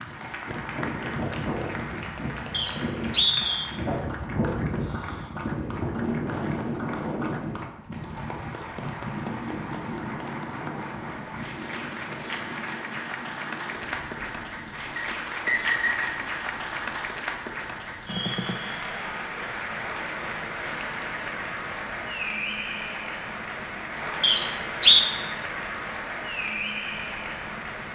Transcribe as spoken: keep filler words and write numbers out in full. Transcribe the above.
(no speech)